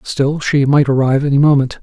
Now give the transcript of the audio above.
Still, she might arrive any moment.